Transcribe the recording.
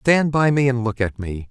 Stand by me and look at me.